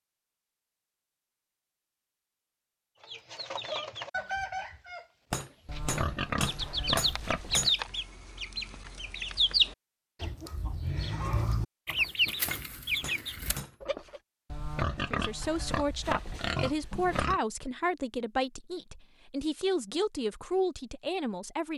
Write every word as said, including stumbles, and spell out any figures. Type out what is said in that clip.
Are so scorched up that his poor cows can hardly get a bite to eat, and he feels guilty of cruelty to animals every